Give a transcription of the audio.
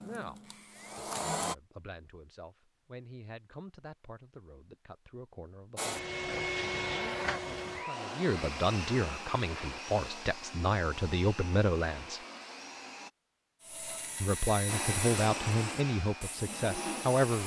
Now, said Leblanc to himself, when he had come to that part of the road that cut through a corner of the forest. Here the dun deer are coming from the forest depths nigher to the open meadowlands. In reply, they could hold out to him any hope of success. However,